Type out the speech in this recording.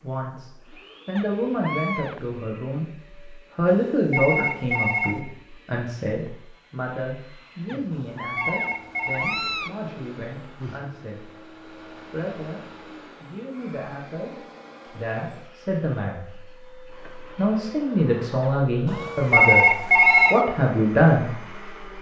Once, when the woman went up to her room, her little daughter came up too, and said, "Mother, give me an apple." Then Margery went and said, "Brother, give me the apple." "There," said the man. "Now sing me that song again." Her mother: "What have you done?"